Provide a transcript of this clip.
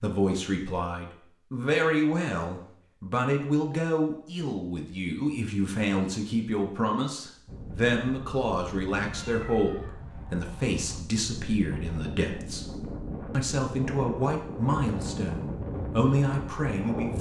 The voice replied, "Very well, but it will go ill with you if you fail to keep your promise." Then the claws relaxed their hold, and the face disappeared in the depths. Myself into a white milestone. Only I pray you be